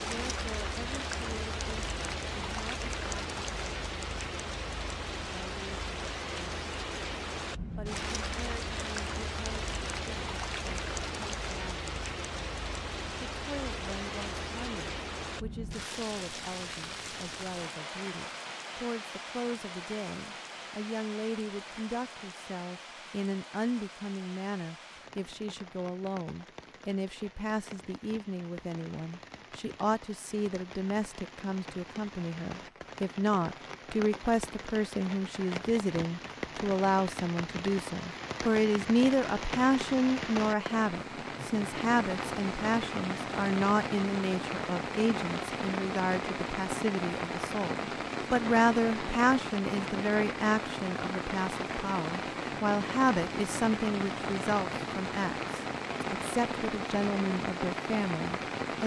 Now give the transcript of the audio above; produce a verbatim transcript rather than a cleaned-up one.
Therefore, every created thing can help us out, but is compared to the intelligence the toilet then wants climbing, which is the soul of elegance as well as of beauty. Towards the close of the day, a young lady would conduct herself in an unbecoming manner if she should go alone, and if she passes the evening with anyone, she ought to see that a domestic comes to accompany her. If not, to request the person whom she is visiting to allow someone to do so. For it is neither a passion nor a habit, since habits and passions are not in the nature of agents in regard to the passivity of the soul, but rather passion is the very action of the passive power, while habit is something which results from acts, except with the gentlemen of their family,